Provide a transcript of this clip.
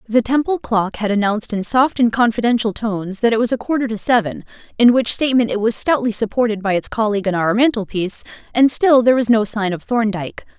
The temple clock had announced in soft and confidential tones that it was 6:45, in which statement it was stoutly supported by its colleague on our mantelpiece, and still there was no sign of Thorndyke.